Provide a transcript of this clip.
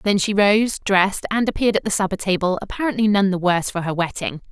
Then she rose, dressed, and appeared at the supper table, apparently none the worse for her wetting.